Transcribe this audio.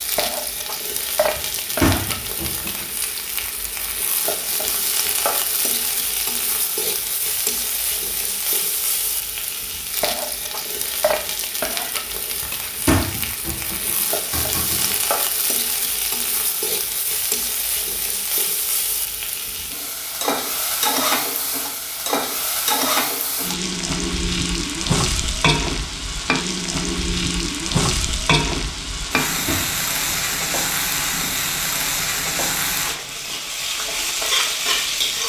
(no speech)